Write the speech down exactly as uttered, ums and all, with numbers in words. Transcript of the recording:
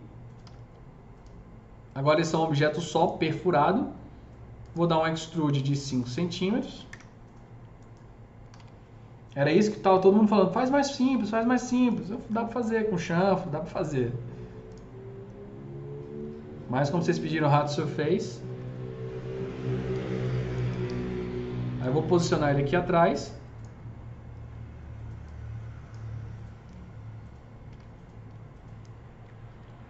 Agora esse é um objeto só perfurado. Vou dar um extrude de cinco centímetros. Era isso que estava todo mundo falando. Faz mais simples, faz mais simples. Dá para fazer com chanfro, dá para fazer. Mas como vocês pediram Hard Surface, aí eu vou posicionar ele aqui atrás.